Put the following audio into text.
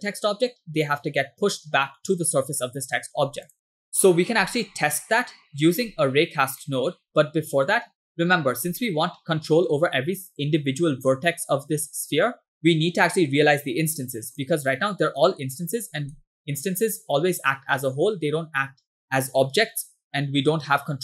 text object, they have to get pushed back to the surface of this text object. So we can actually test that using a raycast node. But before that, remember, since we want control over every individual vertex of this sphere, we need to actually realize the instances, because right now they're all instances, and instances always act as a whole. They don't act as objects, and we don't have control